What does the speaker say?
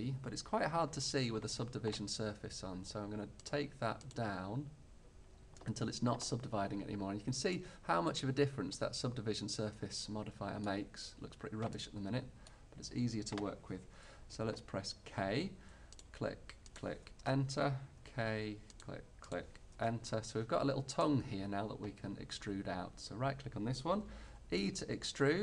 but it's quite hard to see with a subdivision surface on, so I'm going to take that down until it's not subdividing anymore. And you can see how much of a difference that subdivision surface modifier makes. Looks pretty rubbish at the minute, but it's easier to work with. So let's press K, click, click, enter, K, click, click, enter. So we've got a little tongue here now that we can extrude out. So right click on this one, E to extrude.